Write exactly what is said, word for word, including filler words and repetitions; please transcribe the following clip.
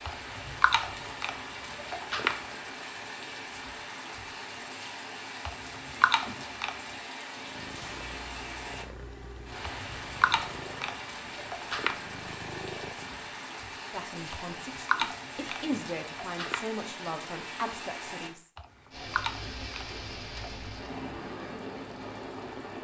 That in twenty sixteen, it is rare to find so much love from abstract cities.